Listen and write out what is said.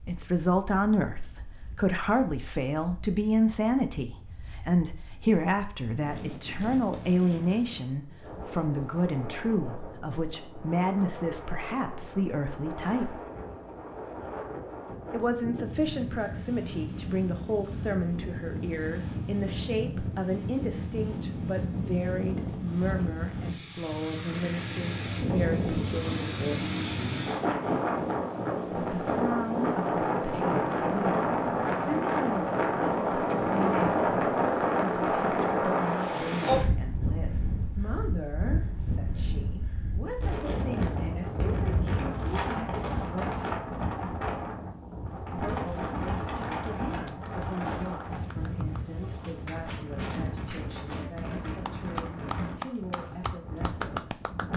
its result on earth could hardly fail to be insanity, and hereafter that eternal alienation from the good and true, of which madness is perhaps the earthly type. It was in sufficient proximity to bring the whole sermon to her ears in the shape of an indistinct but varied murmur and flow of the minister's very peculiar voice. But the throng of dissipated feeling, simple and was what Hester could not linger and live. "Mother," said she, "wasn't the same minister that came speaking at the pulpit?" Her old hostess glanced at the lost for an instant with restless agitation that had kept her in continual effervescence.